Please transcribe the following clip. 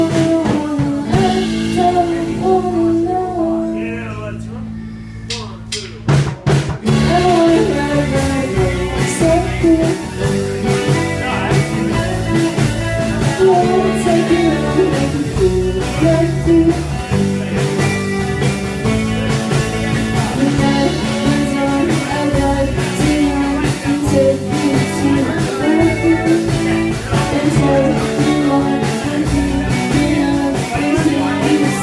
(no speech)